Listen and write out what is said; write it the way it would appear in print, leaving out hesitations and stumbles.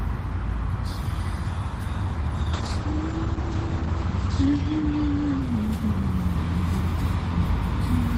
(no speech)